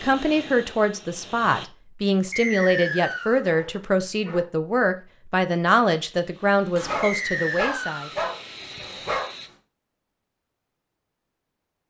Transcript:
accompanied her towards the spot, being stimulated yet further to proceed with the work by the knowledge that the ground was close to the wayside.